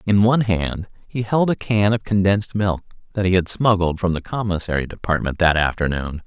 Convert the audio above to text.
In one hand, he held a can of condensed milk that he had smuggled from the commissary department that afternoon.